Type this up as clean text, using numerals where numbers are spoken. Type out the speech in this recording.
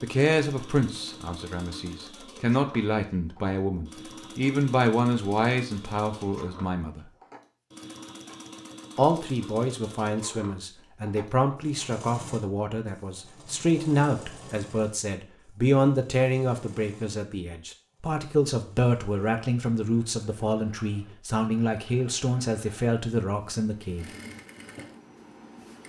The cares of a prince, answered Ramesses, cannot be lightened by a woman, even by one as wise and powerful as my mother. All 3 boys were fine swimmers, and they promptly struck off for the water that was straightened out, as Bert said, beyond the tearing of the breakers at the edge. Particles of dirt were rattling from the roots of the fallen tree, sounding like hailstones as they fell to the rocks in the cave.